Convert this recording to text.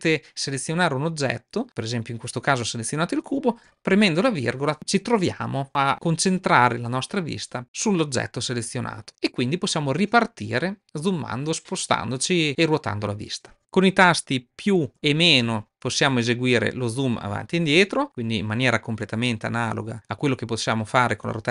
potete selezionare un oggetto, per esempio in questo caso ho selezionato il cubo, premendo la virgola ci troviamo a concentrare la nostra vista sull'oggetto selezionato e quindi possiamo ripartire zoomando, spostandoci e ruotando la vista. Con i tasti più e meno possiamo eseguire lo zoom avanti e indietro, quindi in maniera completamente analoga a quello che possiamo fare con la rotazione